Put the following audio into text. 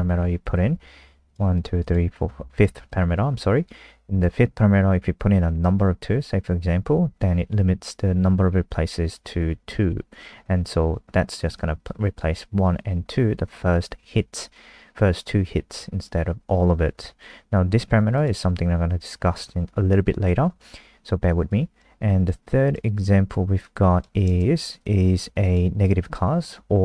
parameter you put in 1, 2, 3, 4, 5th parameter, I'm sorry. In the 5th parameter, if you put in a number of 2, say for example, then it limits the number of replaces to 2. And so that's just going to replace 1 and 2, the first 2 hits instead of all of it. Now this parameter is something I'm going to discuss in a little bit later, so bear with me. And the third example we've got is a negative class, or